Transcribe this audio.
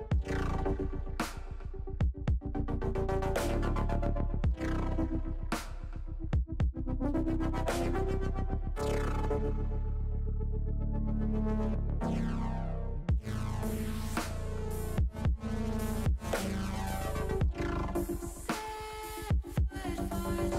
(no speech)